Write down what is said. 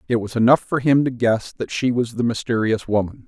It was enough for him to guess that she was the mysterious woman.